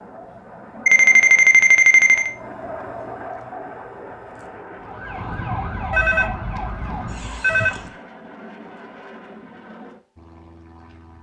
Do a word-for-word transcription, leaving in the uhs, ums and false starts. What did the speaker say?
(no speech)